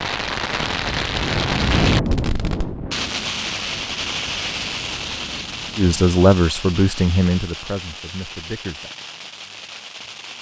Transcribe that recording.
Used as levers for boosting him into the presence of Mr. Bickersdyke.